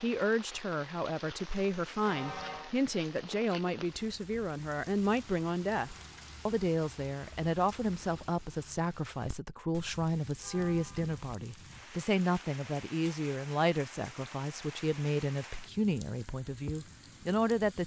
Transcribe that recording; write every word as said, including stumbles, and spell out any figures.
He urged her, however, to pay her fine, hinting that jail might be too severe on her and might bring on death. All the Dales there, and had offered himself up as a sacrifice at the cruel shrine of a serious dinner party, to say nothing of that easier and lighter sacrifice which he had made in a pecuniary point of view, in order that the